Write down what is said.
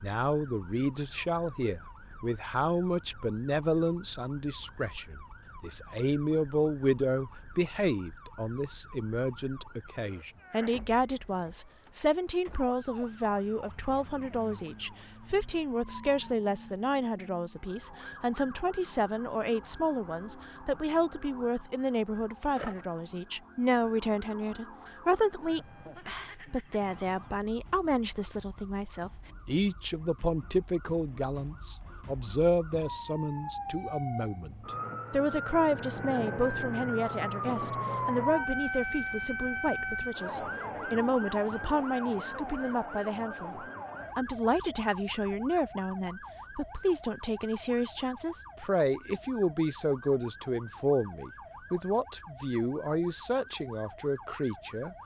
Now the reader shall hear with how much benevolence and discretion this amiable widow behaved on this emergent occasion. And egad it was 17 pearls of a value of $1,200 each, 15 worth scarcely less than $900 apiece, and some 27 or 8 smaller ones that we held to be worth in the neighborhood of $500 each. No, returned Henrietta, rather than we... But there, Bunny, I'll manage this little thing myself. Each of the pontifical gallants observed their summons to a moment. There was a cry of dismay both from Henrietta and her guest, and the rug beneath their feet was simply white with riches. In a moment I was upon my knees, scooping them up by the handful. I'm delighted to have you show your nerve now and then, but please don't take any serious chances. Pray, if you will be so good as to inform me, with what view are you searching after a creature